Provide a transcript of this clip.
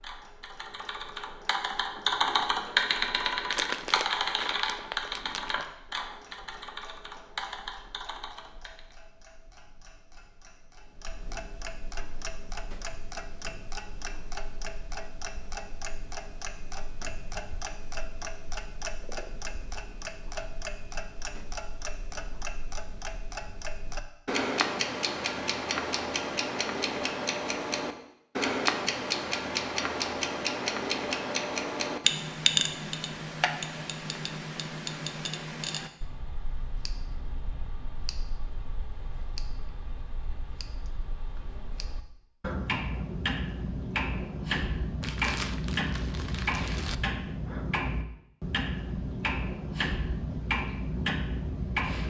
(no speech)